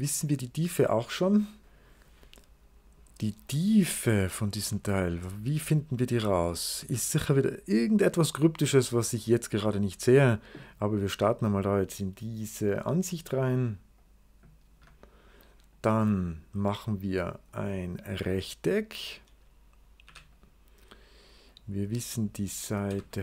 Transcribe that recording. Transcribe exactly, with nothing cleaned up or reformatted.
wissen wir die Tiefe auch schon? Die Tiefe von diesem Teil, wie finden wir die raus? Ist sicher wieder irgendetwas Kryptisches, was ich jetzt gerade nicht sehe, aber wir starten einmal da jetzt in diese Ansicht rein. Dann machen wir ein Rechteck. Wir wissen, die Seite